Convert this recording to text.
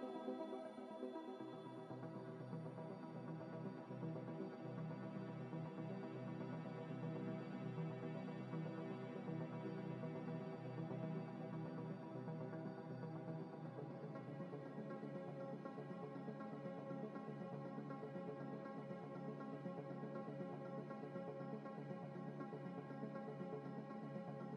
(no speech)